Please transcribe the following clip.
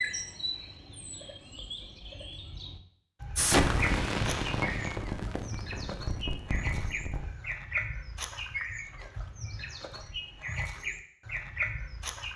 (no speech)